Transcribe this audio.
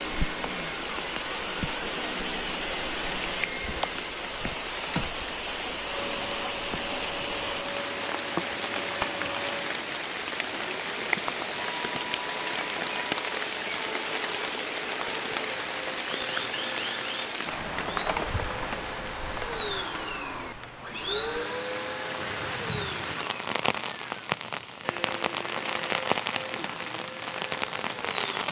(no speech)